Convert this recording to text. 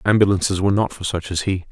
Ambulances were not for such as he.